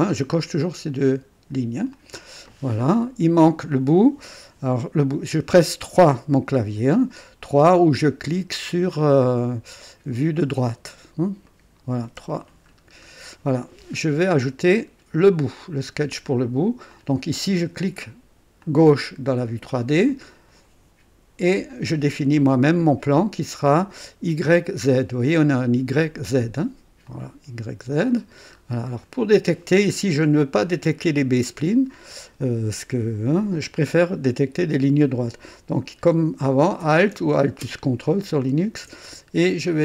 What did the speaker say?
Je coche toujours ces deux lignes. Voilà, il manque le bout. Alors, le bout, je presse 3 mon clavier. 3 où je clique sur vue de droite. Voilà, 3. Voilà, je vais ajouter le bout, le sketch pour le bout. Donc ici, je clique gauche dans la vue 3D et je définis moi-même mon plan qui sera YZ. Vous voyez, on a un YZ. Voilà, YZ. Voilà, alors pour détecter, ici, je ne veux pas détecter les B-splines, parce que je préfère détecter des lignes droites. Donc, comme avant, Alt ou Alt plus CTRL sur Linux, et je vais